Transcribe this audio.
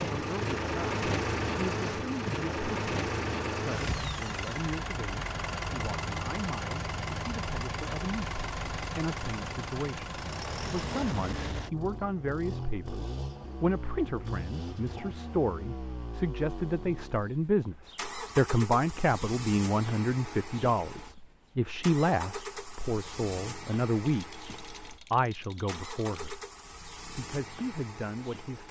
From early childhood, he was restrained to be a Christian, but when 11 years of age, he walked 9 miles to see the publisher of a newspaper in a strange situation. For some months, he worked on various papers when a printer friend, Mr. Story, suggested that they start in business, their combined capital being $150. "If she lasts, poor soul, another week, I shall go before her." Because he had done what his